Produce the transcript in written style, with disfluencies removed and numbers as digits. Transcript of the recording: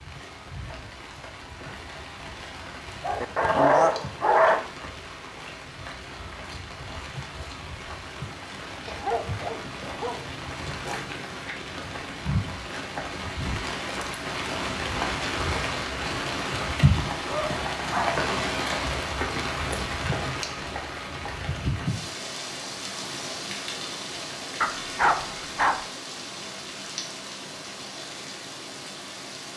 (no speech)